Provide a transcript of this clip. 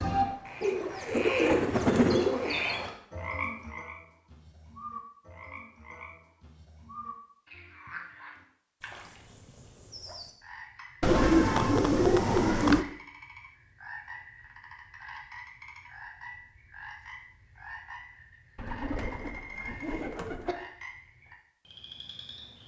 (no speech)